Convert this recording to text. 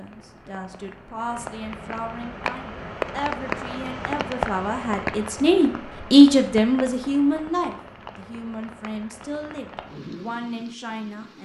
There stood parsley and flowering thyme. Every tree and every flower had its name. Each of them was a human life. The human frame still lived, one in China